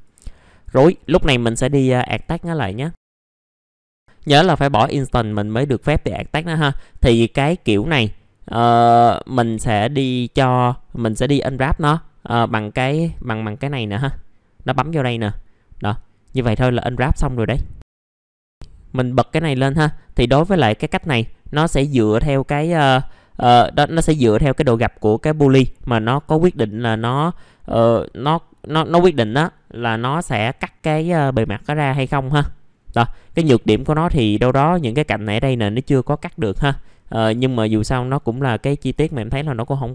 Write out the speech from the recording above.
Rồi lúc này mình sẽ đi add tag nó lại nhé. Nhớ là phải bỏ instant mình mới được phép để add tag nó ha. Thì cái kiểu này mình sẽ đi unwrap nó bằng cái này nè ha. Nó bấm vô đây nè. Đó, như vậy thôi là unwrap xong rồi đấy. Mình bật cái này lên ha. Thì đối với lại cái cách này nó sẽ dựa theo cái nó sẽ dựa theo cái độ gặp của cái bully mà nó có quyết định là nó quyết định đó là nó sẽ cắt cái bề mặt nó ra hay không ha. Đó, cái nhược điểm của nó thì đâu đó những cái cạnh này ở đây nè nó chưa có cắt được ha. Nhưng mà dù sao nó cũng là cái chi tiết mà em thấy là nó cũng không